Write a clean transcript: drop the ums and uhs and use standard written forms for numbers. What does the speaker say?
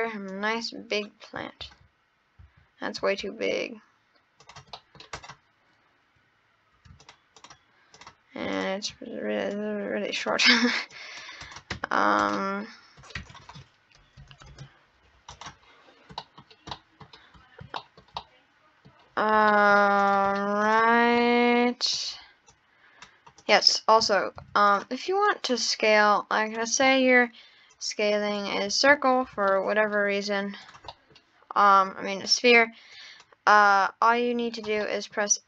nice big plant. That's way too big. And it's really short. Right. Yes, also, if you want to scale, like let's say you're scaling a circle for whatever reason, I mean a sphere, all you need to do is press